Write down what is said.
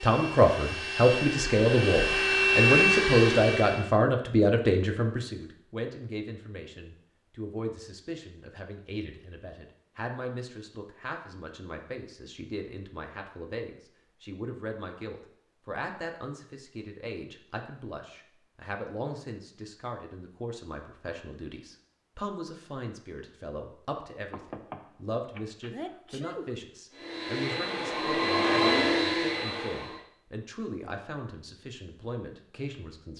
Tom Crawford helped me to scale the wall, and when he supposed I had gotten far enough to be out of danger from pursuit, went and gave information to avoid the suspicion of having aided and abetted. Had my mistress looked half as much in my face as she did into my hatful of eggs, she would have read my guilt, for at that unsophisticated age I could blush, a habit long since discarded in the course of my professional duties. Tom was a fine-spirited fellow, up to everything, loved mischief, but not vicious, and was ready to support me in fit and full, and truly I found him sufficient employment, occasion was concerned.